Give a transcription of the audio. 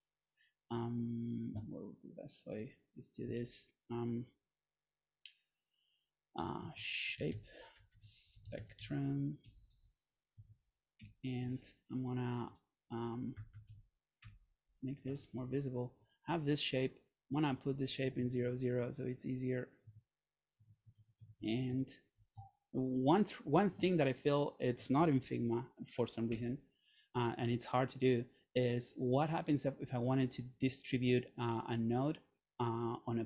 We'll do this way. Let's do this. Shape spectrum, and I'm gonna make this more visible. Have this shape. When I put this shape in 0, 0, so it's easier. And one thing that I feel it's not in Figma for some reason, and it's hard to do, is what happens if I wanted to distribute a node on a